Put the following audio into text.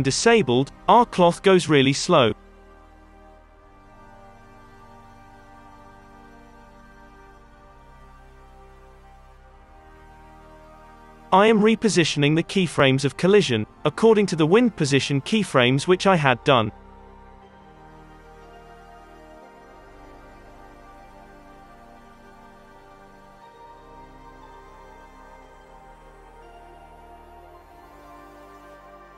disabled, our cloth goes really slow. I am repositioning the keyframes of collision, according to the wind position keyframes which I had done.